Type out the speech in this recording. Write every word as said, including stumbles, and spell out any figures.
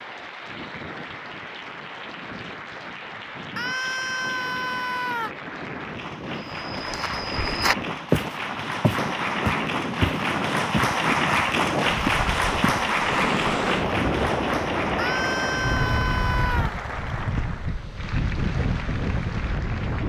(no speech)